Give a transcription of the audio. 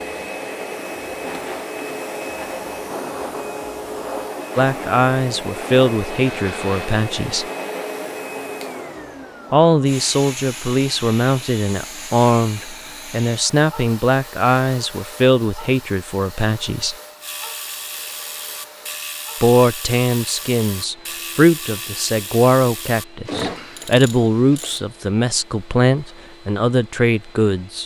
Black eyes were filled with hatred for Apaches. All these soldier police were mounted and armed, and their snapping black eyes were filled with hatred for Apaches. Bore tanned skins, fruit of the saguaro cactus, edible roots of the mescal plant, and other trade goods.